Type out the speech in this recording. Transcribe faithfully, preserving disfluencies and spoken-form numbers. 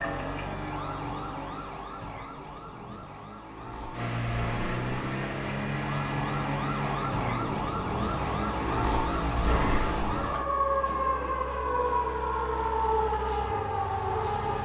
(no speech)